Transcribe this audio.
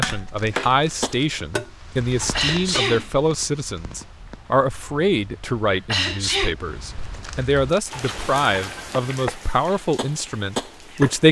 of a high station in the esteem of their fellow citizens are afraid to write in the newspapers, and they are thus deprived of the most powerful instrument which they